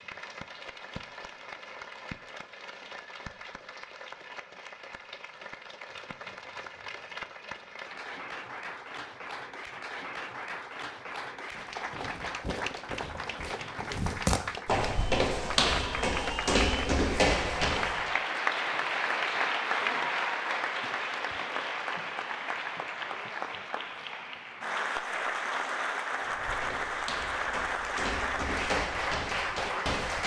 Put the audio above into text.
(no speech)